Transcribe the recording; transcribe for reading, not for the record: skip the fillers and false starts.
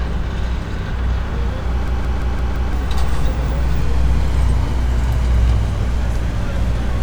(no speech)